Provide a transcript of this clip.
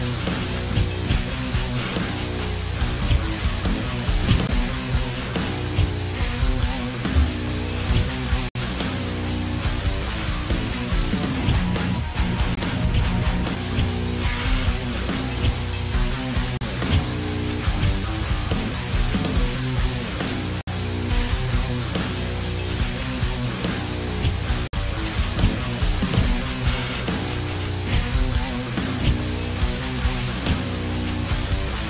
(no speech)